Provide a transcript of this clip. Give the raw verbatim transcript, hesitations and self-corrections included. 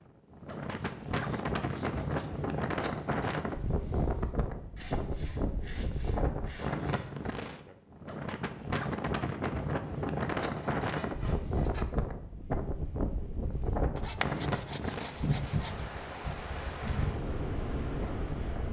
(no speech)